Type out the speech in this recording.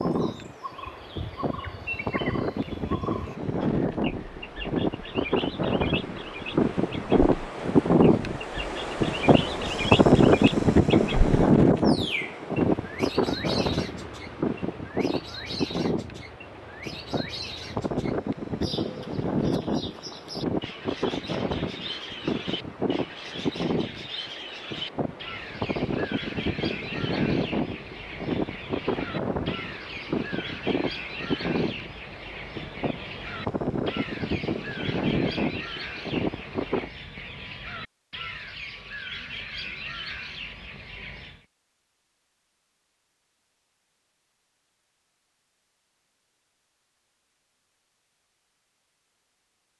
(no speech)